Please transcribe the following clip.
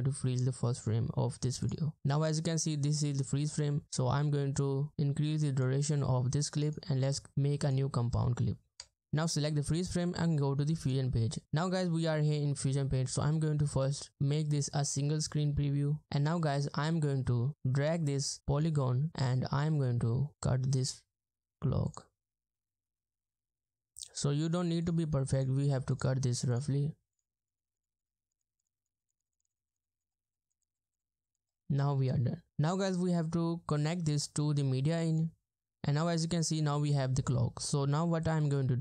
to freeze the first frame of this video. Now as you can see, this is the freeze frame. So I'm going to increase the duration of this clip and let's make a new compound clip. Now select the freeze frame and go to the Fusion page. Now guys, we are here in Fusion page. So I'm going to first make this a single screen preview. And now guys, I'm going to drag this polygon and I'm going to cut this clock. So you don't need to be perfect. We have to cut this roughly. Now we are done. Now guys, we have to connect this to the media in. And now as you can see, now we have the clock. So now what I'm going to do